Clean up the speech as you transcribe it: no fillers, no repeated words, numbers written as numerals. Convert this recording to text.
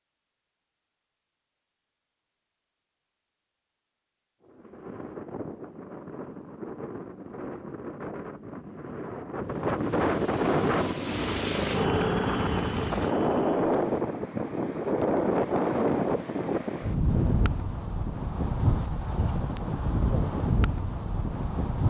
(no speech)